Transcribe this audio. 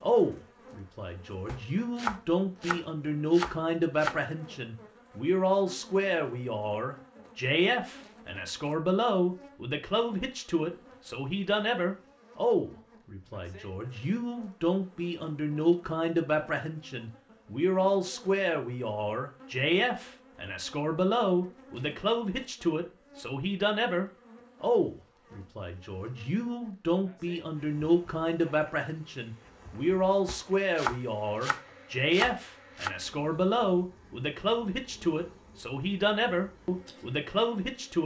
"Oh," replied George, "you don't be under no kind of apprehension. We're all square, we are. J.F. and a score below, with a clove hitched to it, so he done ever." "Oh," replied George, "you don't be under no kind of apprehension. We're all square, we are. J.F. and a score below, with a clove hitched to it, so he done ever." "Oh," replied George, "you don't be under no kind of apprehension. We're all square, we are. J.F. and a score below, with a clove hitched to it, so he done ever. With a clove hitched to it.